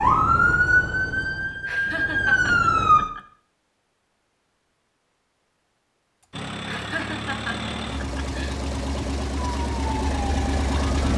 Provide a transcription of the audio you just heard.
(no speech)